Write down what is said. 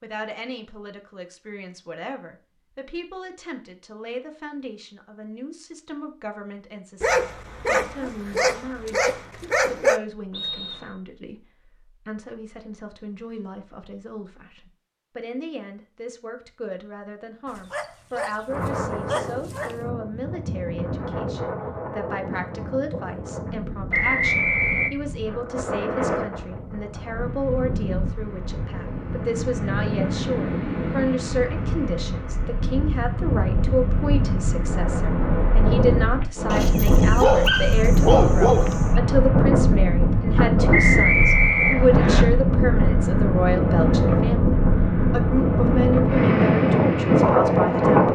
Without any political experience whatever, the people attempted to lay the foundation of a new system of government and society. Those wings confoundedly, and so he set himself to enjoy life after his old fashion. But in the end, this worked good rather than harm, for Albert received so thorough a military education that by practical advice and prompt action, he was able to save his country in the terrible ordeal through which it passed. But this was not yet sure, for under certain conditions, the king had the right to appoint his successor, and he did not decide to make Albert the heir to the throne until the prince married and had 2 sons who would ensure the permanence of the royal Belgian family. A group of men and women bearing torches passed by the temple.